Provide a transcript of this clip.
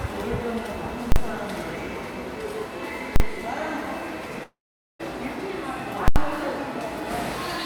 (no speech)